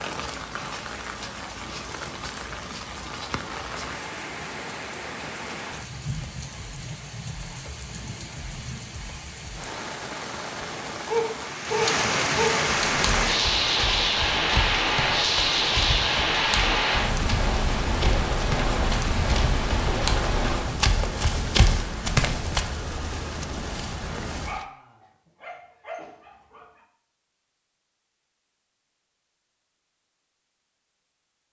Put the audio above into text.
(no speech)